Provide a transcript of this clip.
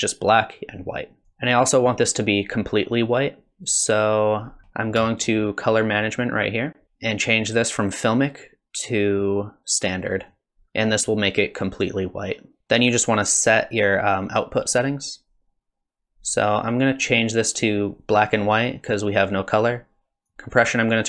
just black and white. And I also want this to be completely white. So I'm going to color management right here and change this from filmic to standard. And this will make it completely white. Then you just want to set your output settings. So I'm going to change this to black and white because we have no color. Compression I'm going to